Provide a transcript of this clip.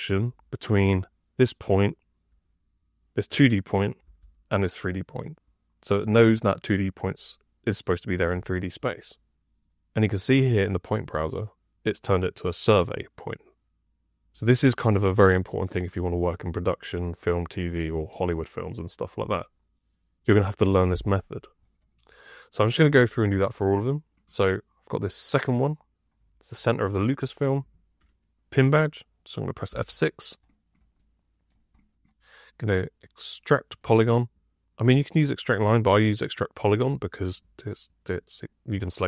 between this point, this 2D point, and this 3D point. So it knows that 2D point is supposed to be there in 3D space. And you can see here in the point browser, it's turned it to a survey point. So this is kind of a very important thing if you want to work in production, film, TV, or Hollywood films and stuff like that. You're going to have to learn this method. So I'm just going to go through and do that for all of them. So I've got this second one. It's the center of the Lucasfilm pin badge. So I'm going to press F6. I'm going to extract polygon. I mean, you can use extract line, but I use extract polygon because you can select